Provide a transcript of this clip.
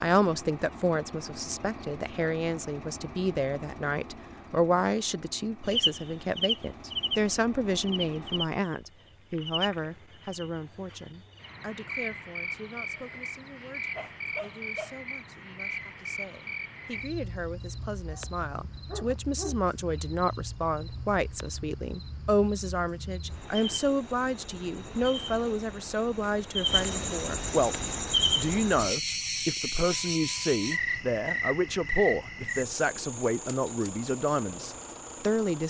I almost think that Florence must have suspected that Harry Annesley was to be there that night, or why should the 2 places have been kept vacant? There is some provision made for my aunt, who, however, has her own fortune. I declare, Florence, you have not spoken a single word to me. There is so much that you must have to say. He greeted her with his pleasantest smile, to which Mrs. Mountjoy did not respond quite so sweetly. Oh, Mrs. Armitage, I am so obliged to you. No fellow was ever so obliged to a friend before. Well, do you know if the person you see there are rich or poor, if their sacks of wheat are not rubies or diamonds? Thoroughly